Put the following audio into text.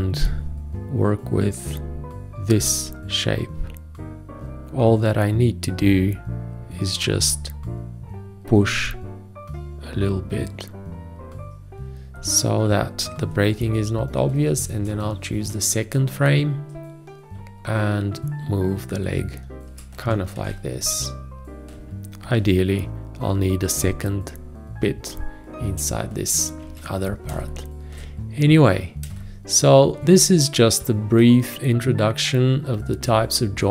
and work with this shape. All that I need to do is just push a little bit so that the breaking is not obvious, and then I'll choose the second frame and move the leg kind of like this. Ideally, I'll need a second bit inside this other part. Anyway, so this is just a brief introduction of the types of joints